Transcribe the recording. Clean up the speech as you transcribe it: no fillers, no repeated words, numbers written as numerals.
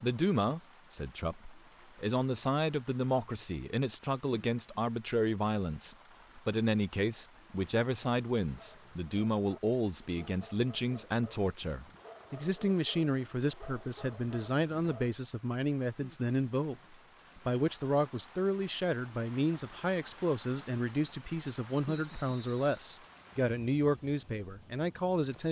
"The Duma," said Trupp, "is on the side of the democracy in its struggle against arbitrary violence. But in any case, whichever side wins, the Duma will always be against lynchings and torture." Existing machinery for this purpose had been designed on the basis of mining methods then in vogue, by which the rock was thoroughly shattered by means of high explosives and reduced to pieces of 100 pounds or less. Got a New York newspaper, and I called his attention